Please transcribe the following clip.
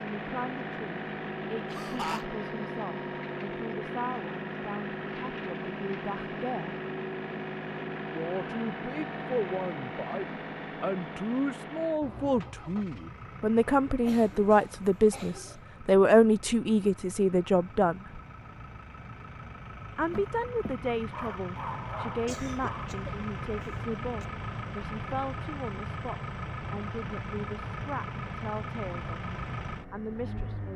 and he climbed the tree, ate 2 apples himself, and threw the sour ones down to the cattle of the Gildach. You're too big for 1 bite, and too small for 2. When the company heard the rights of the business, they were only too eager to see the job done. And be done with the day's trouble. She gave him that, thinking he'd take it to the boy, but he fell to on the spot, and did not leave a scrap of tell tales on him, and the mistress was